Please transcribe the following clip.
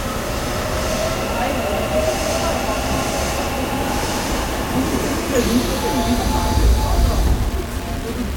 (no speech)